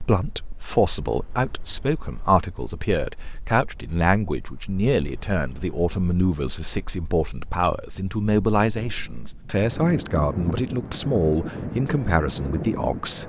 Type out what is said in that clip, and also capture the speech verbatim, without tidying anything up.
Blunt, forcible, outspoken articles appeared, couched in language which nearly turned the autumn manoeuvres of six important powers into mobilizations. Fair-sized garden, but it looked small in comparison with the ox.